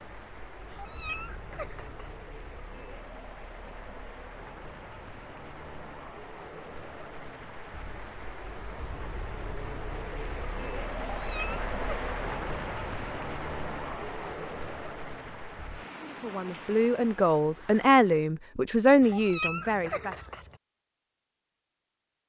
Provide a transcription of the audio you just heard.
One of blue and gold, an heirloom which was only used on very special